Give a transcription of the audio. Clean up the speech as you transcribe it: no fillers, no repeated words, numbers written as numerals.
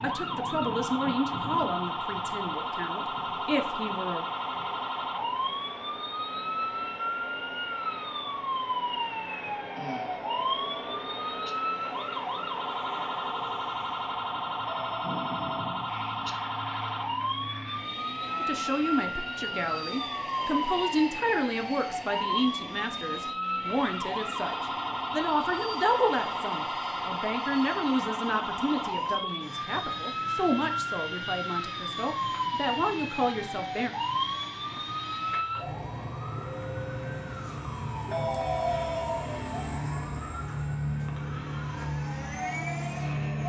I took the trouble this morning to call on the pretended Count, if he were to show you my picture gallery, composed entirely of works by the ancient masters, warranted as such, then offer him double that sum. A banker never loses an opportunity of doubling his capital. So much so, replied Monte Cristo, that while you call yourself baron,